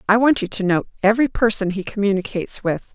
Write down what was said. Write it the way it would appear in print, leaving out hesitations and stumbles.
I want you to note every person he communicates with